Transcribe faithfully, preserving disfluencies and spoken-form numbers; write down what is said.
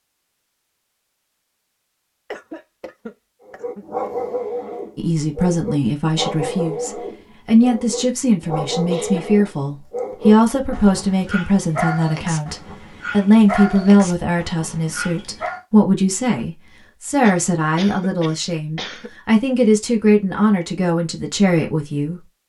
Easy presently if I should refuse, and yet this gypsy information makes me fearful. He also proposed to make him presents on that account. At length he prevailed with Aretas in his suit. What would you say? Sir, said I, a little ashamed, I think it is too great an honour to go into the chariot with you.